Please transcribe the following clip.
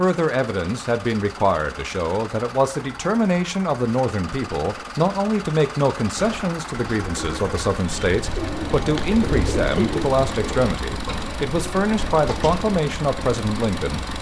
Further evidence had been required to show that it was the determination of the northern people not only to make no concessions to the grievances of the southern states, but to increase them to the last extremity. It was furnished by the proclamation of President Lincoln